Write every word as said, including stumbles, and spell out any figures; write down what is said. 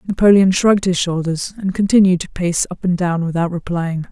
Napoleon shrugged his shoulders and continued to pace up and down without replying.